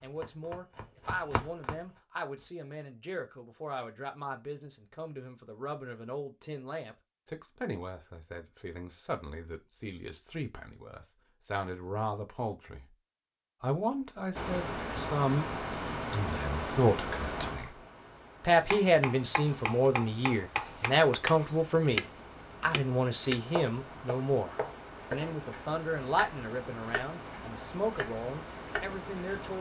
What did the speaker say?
And what's more, if I was one of them, I would see a man in Jericho before I would drop my business and come to him for the rubbing of an old tin lamp. 6 pennyworth, I said, feeling suddenly that Celia's 3 pennyworth sounded rather paltry. I want, I said, some... And then a thought occurred to me. Pap, he hadn't been seen for more than a year, and that was comfortable for me. I didn't want to see him no more. And then with the thunder and lightning a-ripping around, and the smoke a-rolling, everything there told